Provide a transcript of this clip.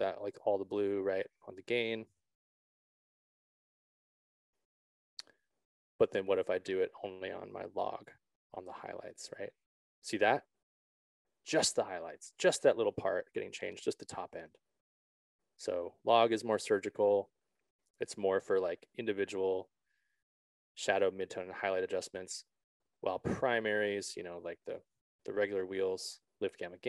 that, like all the blue, right, on the gain. But then what if I do it only on my log, on the highlights, right? See that? Just the highlights, just that little part getting changed, just the top end. So log is more surgical. It's more for like individual shadow, midtone, and highlight adjustments, while primaries, you know, like the regular wheels, lift, gamma, gain,